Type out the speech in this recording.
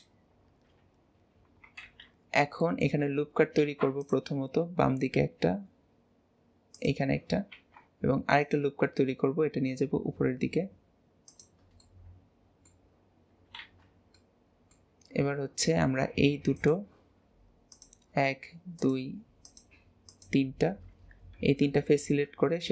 এখন এখানে লুপ কাট তৈরি করব। প্রথমত বাম দিকে একটা, এখানে একটা, এবং আরেকটা লুপ কাট তৈরি করব। এটা নিয়ে যাব উপরের দিকে। এবার হচ্ছে আমরা এই দুটো 1 2 3টা এই 3টা ফেস সিলেক্ট করে